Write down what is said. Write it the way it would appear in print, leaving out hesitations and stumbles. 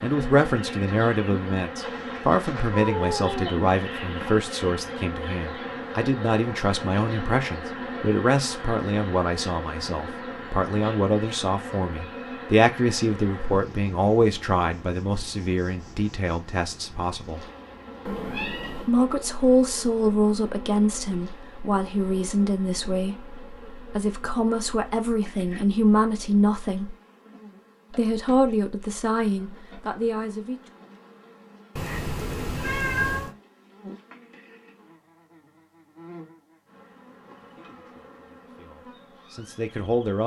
and with reference to the narrative of events. Far from permitting myself to derive it from the first source that came to hand, I did not even trust my own impressions, but it rests partly on what I saw myself, partly on what others saw for me, the accuracy of the report being always tried by the most severe and detailed tests possible. Margaret's whole soul rose up against him while he reasoned in this way, as if commerce were everything and humanity nothing. They had hardly uttered the sighing that the eyes of each... Since they could hold their own